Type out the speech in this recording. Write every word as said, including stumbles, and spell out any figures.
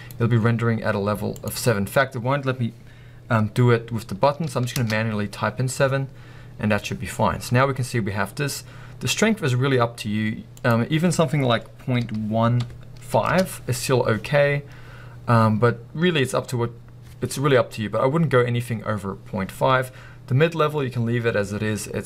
it'll be rendering at a level of seven. In fact, it won't let me um, do it with the button, so I'm just going to manually type in seven, and that should be fine. So now we can see we have this. The strength is really up to you. Um, even something like zero point one five is still okay, um, but really it's up to what it's really up to you. But I wouldn't go anything over zero point five. The mid level you can leave it as it is. It's